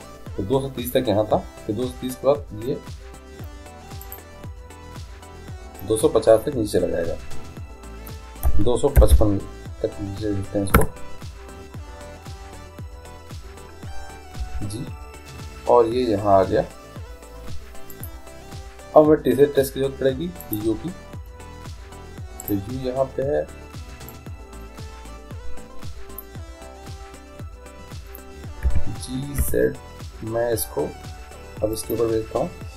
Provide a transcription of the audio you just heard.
तो 230 तक यहाँ था, फिर 230 के बाद ये 250 तक नीचे लगाएगा, 255 तक नीचे देते हैं इसको जी। और ये यहाँ आ गया। अब हमें तीसरे टेस्ट की जरूरत पड़ेगी यू की, तो यू यहाँ पे है, जी जेड। मैं इसको अब इसके ऊपर भेजता हूँ